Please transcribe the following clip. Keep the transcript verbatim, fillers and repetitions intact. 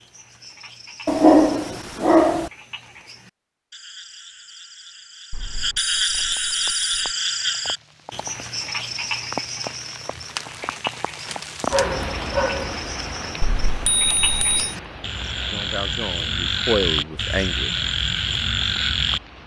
Zhong recoiled with anger.